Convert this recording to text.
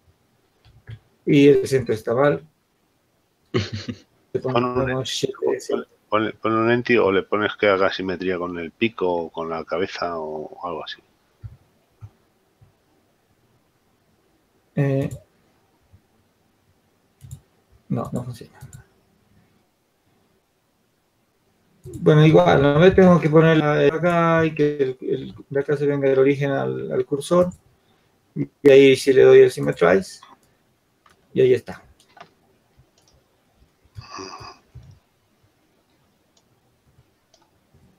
Y el acento está mal. Pon un enti o le pones que haga simetría con el pico o con la cabeza o algo así. No funciona. Bueno, igual, a ver, tengo que ponerla acá y que de acá se venga el origen al cursor. Y ahí sí le doy el Symmetrize. Y ahí está.